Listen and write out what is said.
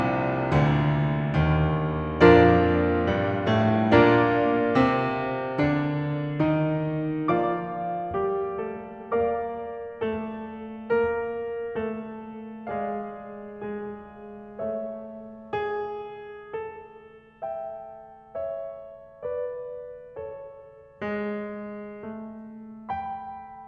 (no speech)